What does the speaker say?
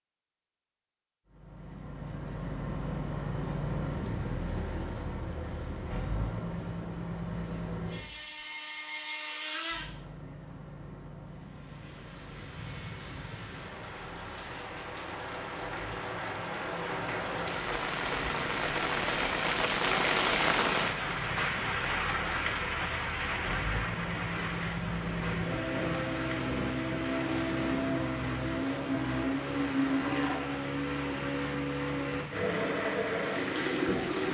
(no speech)